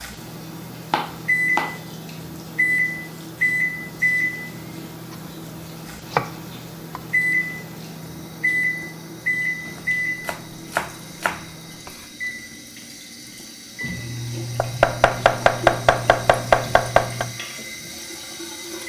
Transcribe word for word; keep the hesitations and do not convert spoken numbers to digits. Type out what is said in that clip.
(no speech)